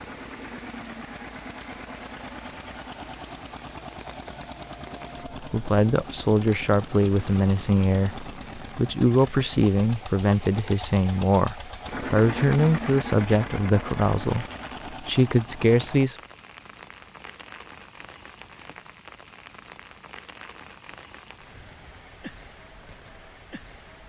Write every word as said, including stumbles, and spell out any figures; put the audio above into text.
replied the soldier sharply, with a menacing air, which Ugo perceiving, prevented his saying more, by returning to the subject of the carousal. She could scarcely